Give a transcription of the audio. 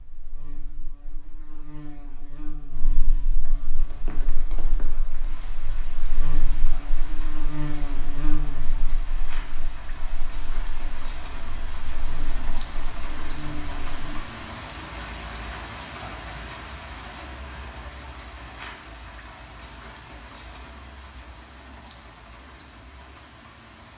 (no speech)